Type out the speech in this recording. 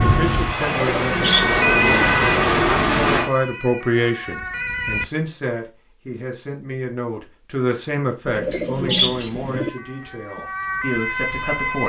Bishop said was unqualified appropriation, and since that he has sent me a note to the same effect, only going more into detail. Do you accept to cut the cord?